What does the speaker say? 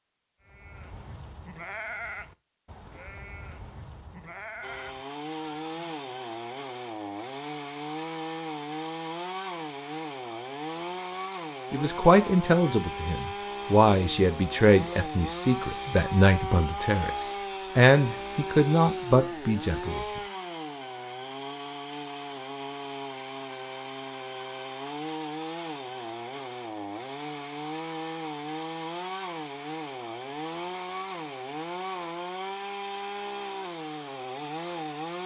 It was quite intelligible to him why she had betrayed Ethne's secret that night upon the terrace, and he could not but be gentle with her.